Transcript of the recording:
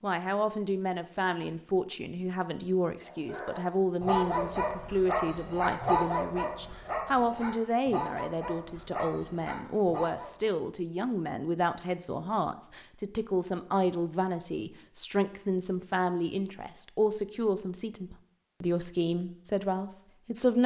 Why, how often do men of family and fortune, who haven't your excuse, but have all the means and superfluities of life within their reach, how often do they marry their daughters to old men, or worse still, to young men without heads or hearts, to tickle some idle vanity, strengthen some family interest, or secure some seat in your scheme, said Ralph. It's of no